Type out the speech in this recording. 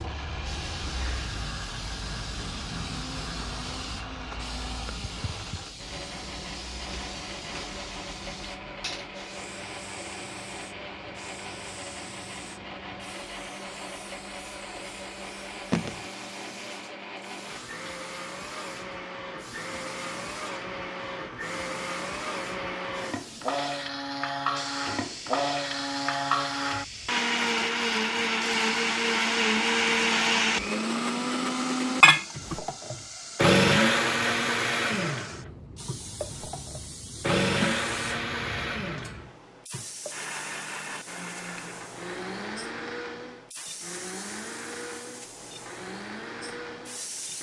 (no speech)